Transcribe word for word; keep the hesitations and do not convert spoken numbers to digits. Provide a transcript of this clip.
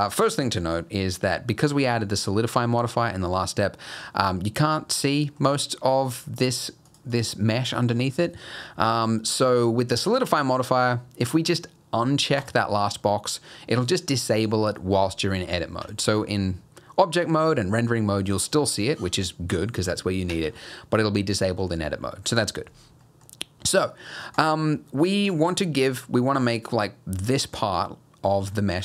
Uh, first thing to note is that because we added the solidify modifier in the last step, um, you can't see most of this this mesh underneath it. Um, so with the solidify modifier, if we just uncheck that last box, it'll just disable it whilst you're in edit mode. So in object mode and rendering mode, you'll still see it, which is good because that's where you need it, but it'll be disabled in edit mode. So that's good. So um, we want to give, we want to make like this part of the mesh